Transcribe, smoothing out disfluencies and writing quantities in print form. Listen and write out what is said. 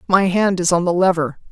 My hand is on the lever.